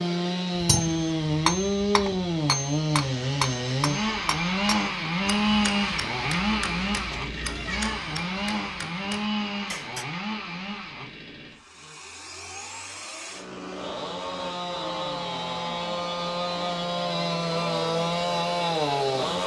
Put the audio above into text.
(no speech)